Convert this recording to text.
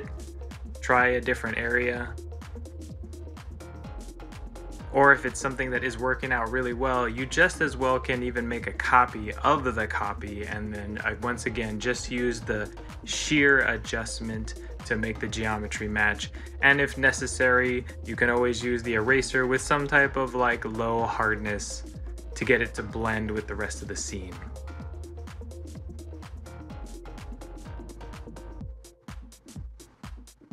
try a different area. Or if it's something that is working out really well, you just as well can even make a copy of the copy, and then once again just use the shear adjustment to make the geometry match. And if necessary, you can always use the eraser with some type of like low hardness to get it to blend with the rest of the scene.